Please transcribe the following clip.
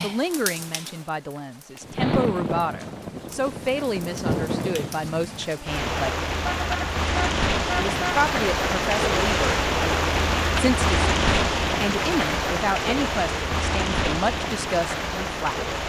The lingering mentioned by Delaunay is tempo rubato, so fatally misunderstood by most Chopin players. It is the property of Professor Lieber, since deceased, and in it, without any question, stands the much-discussed E flat.